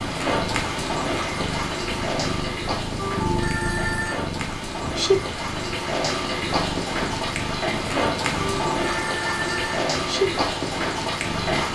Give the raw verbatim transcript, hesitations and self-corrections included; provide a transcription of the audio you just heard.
Sheep. Sheep.